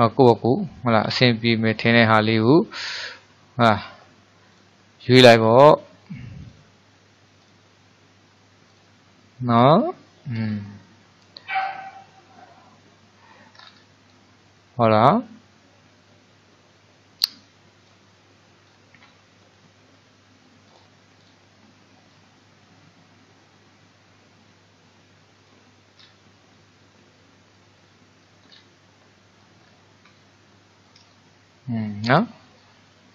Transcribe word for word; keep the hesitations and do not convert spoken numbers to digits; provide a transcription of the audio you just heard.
ကိုယ့်ကိုဟုတ်လားအဆင်ပြေမယ်ထင်တဲ့ဟာလေးကိုဟာရွေးလိုက်ပေါ့နော်อืมဟုတ်လားอืมเนาะ